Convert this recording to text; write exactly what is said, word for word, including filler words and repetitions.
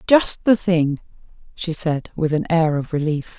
"Just the thing," she said with an air of relief.